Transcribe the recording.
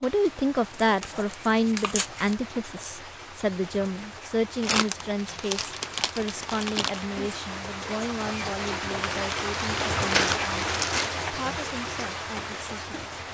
What do you think of that for a fine bit of antithesis? Said the German, searching in his French face for responding admiration, but going on volubly without waiting for any response, part of himself an accessory.